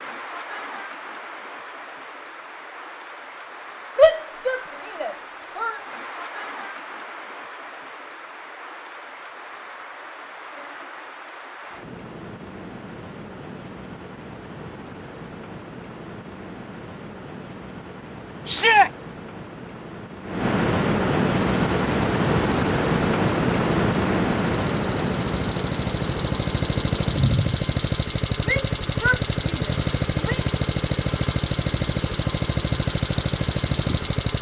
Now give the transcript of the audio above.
Mr. Greenest, turn. Shit!